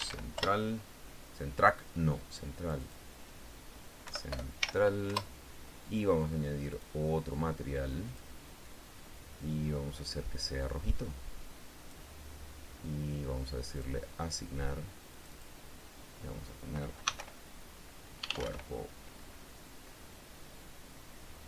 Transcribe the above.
Central. Centrac, no, central. Central. Y vamos a añadir otro material. Y vamos a hacer que sea rojito. Y vamos a decirle asignar. Y vamos a poner cuerpo